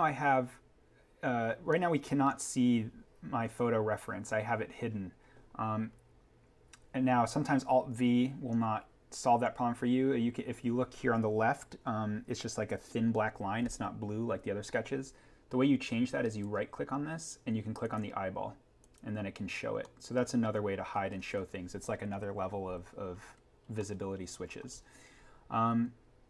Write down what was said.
I have, right now we cannot see my photo reference. I have it hidden. And now sometimes Alt-V will not solve that problem for you. If you look here on the left, it's just like a thin black line. It's not blue like the other sketches. The way you change that is you right-click on this, and you can click on the eyeball, and then it can show it. So that's another way to hide and show things. It's like another level of visibility switches.